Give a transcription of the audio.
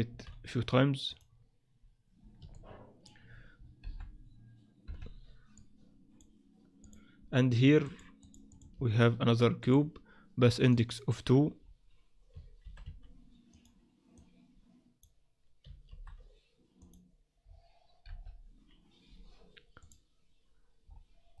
it a few times. And here we have another cube, base index of 2.